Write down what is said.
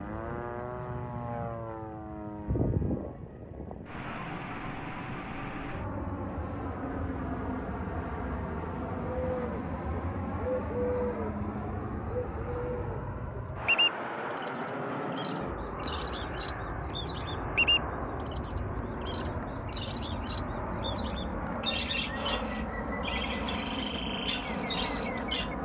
(no speech)